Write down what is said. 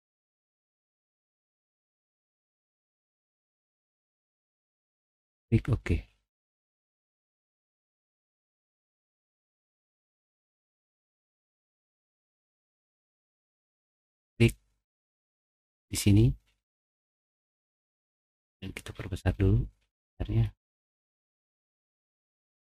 Klik OK. Klik di sini dan kita perbesar dulu besarnya.